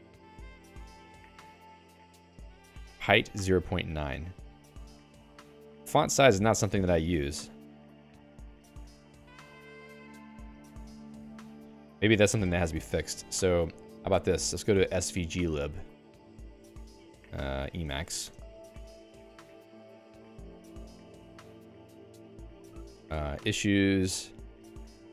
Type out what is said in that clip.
Height 0.9. Font size is not something that I use. Maybe that's something that has to be fixed. So how about this? Let's go to svglib. Emacs. Issues.